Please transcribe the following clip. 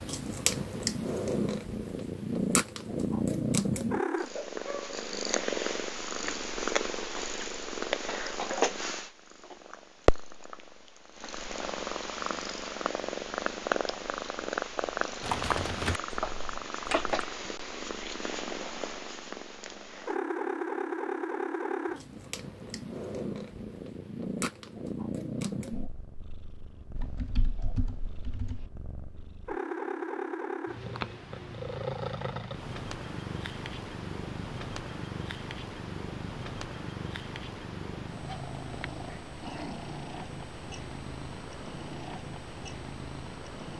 (no speech)